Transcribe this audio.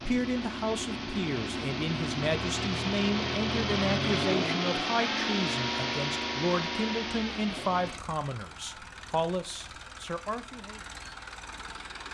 appeared in the House of Peers, and in His Majesty's name entered an accusation of high treason against Lord Kimbolton and 5 commoners. Paulus, Sir Arthur